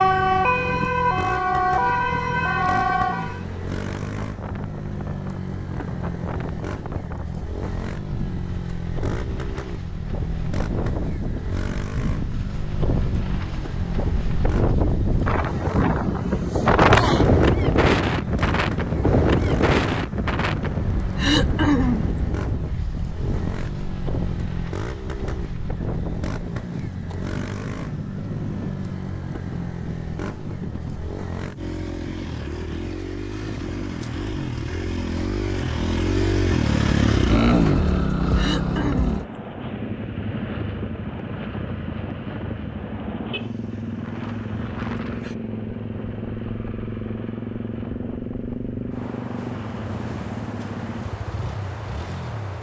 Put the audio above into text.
(no speech)